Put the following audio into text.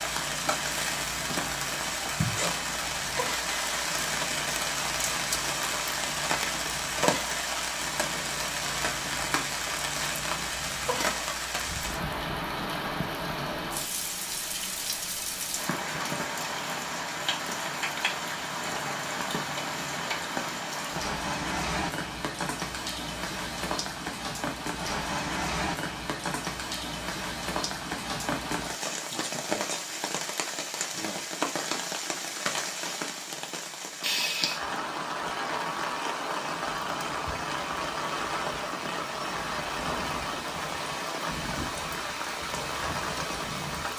(no speech)